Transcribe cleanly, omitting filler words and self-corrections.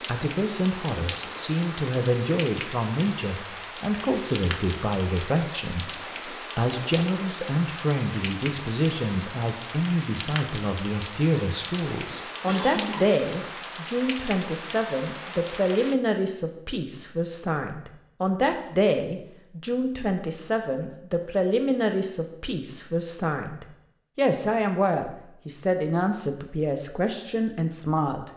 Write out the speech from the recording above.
Atticus and Horace seem to have enjoyed from nature and cultivated by reflection as generous and friendly dispositions as any disciple of the austere schools. On that day, June 27, the preliminaries of peace were signed. On that day, June 27, the preliminaries of peace were signed. "Yes, I am well," he said in answer to Pierre's question, and smiled.